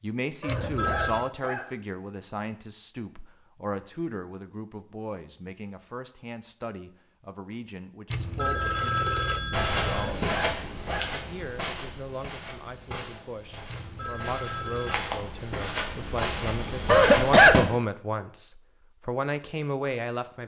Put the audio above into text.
You may see, too, a solitary figure with a scientist's stoop, or a tutor with a group of boys making a first-hand study of a region which is full of interesting methodology. Here, it is no longer some isolated bush, or a modest grove of low timber, with blank telemetry. I want to go home at once. For when I came away, I left my